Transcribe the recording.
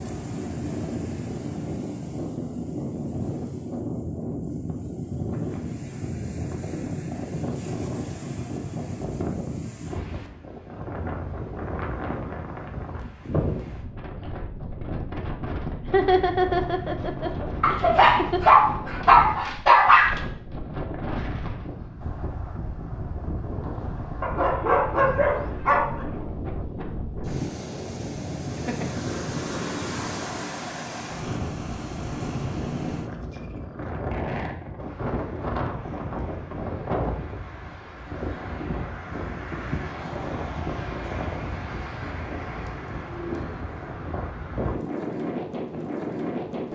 (no speech)